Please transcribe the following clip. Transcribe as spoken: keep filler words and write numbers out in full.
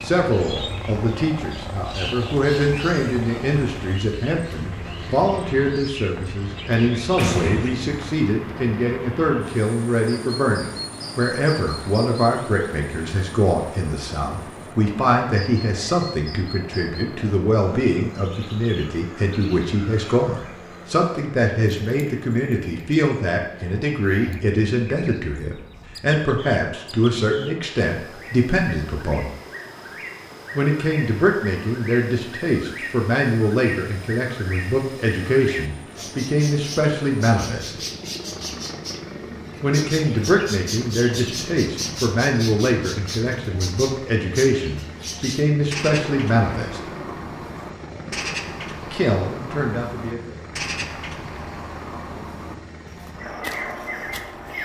Several of the teachers, however, who had been trained in the industries at Hampton, volunteered their services, and in some way we succeeded in getting a third kiln ready for burning. Wherever one of our brickmakers has gone in the South, we find that he has something to contribute to the well-being of the community into which he has gone. Something that has made the community feel that, in a degree, it is indebted to him, and perhaps, to a certain extent, dependent upon him. When it came to brickmaking, their distaste for manual labor in connection with book education became especially manifest. When it came to brickmaking, their distaste for manual labor in connection with book education became especially manifest. Kiln turned out to be a